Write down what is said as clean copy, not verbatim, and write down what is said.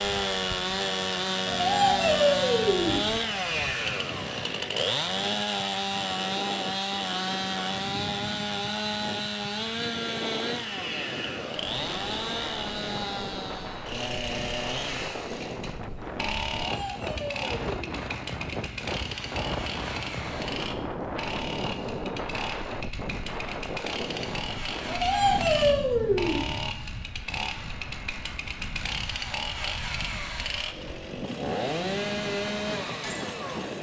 (no speech)